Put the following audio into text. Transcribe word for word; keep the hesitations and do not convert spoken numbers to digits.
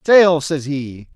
"Tail," says he,